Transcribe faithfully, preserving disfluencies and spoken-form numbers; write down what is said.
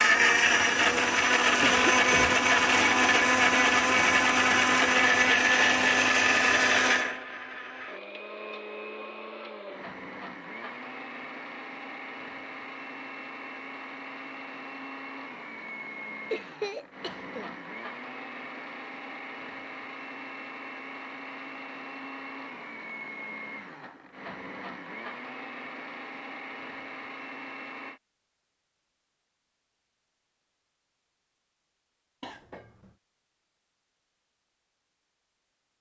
(no speech)